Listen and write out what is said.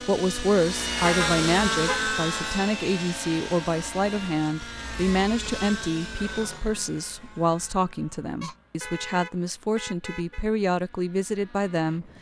What was worse, either by magic, by satanic agency, or by sleight of hand, they managed to empty people's purses whilst talking to them, which had the misfortune to be periodically visited by them